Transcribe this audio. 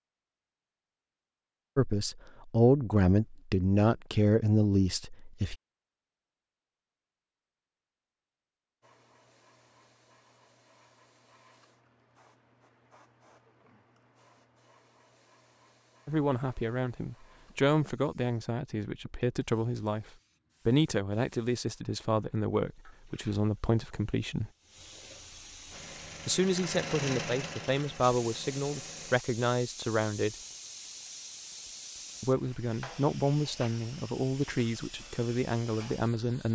Purpose, old Grammont did not care in the least if everyone happy around him. Joam forgot the anxieties which appeared to trouble his life. Benito had actively assisted his father in the work, which was on the point of completion. As soon as he set foot in the place, the famous barber was signalled, recognised, surrounded. Work was begun, notwithstanding of all the trees which covered the angle of the Amazon and